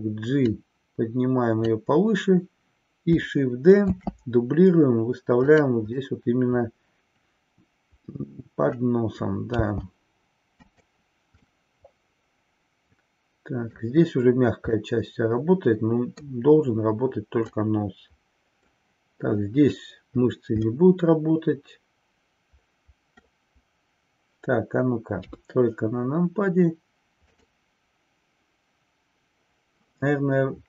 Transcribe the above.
G, поднимаем ее повыше и Shift-D, дублируем, выставляем вот здесь вот именно под носом, да. Так, здесь уже мягкая часть работает, но должен работать только нос. Так, здесь мышцы не будут работать. Так, а ну-ка, только на нампаде. Наверное,